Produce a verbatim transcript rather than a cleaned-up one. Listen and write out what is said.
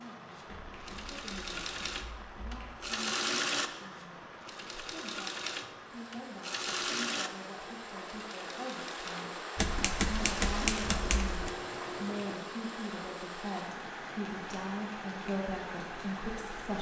made P C the work of home, he would dive and go back up in quick succession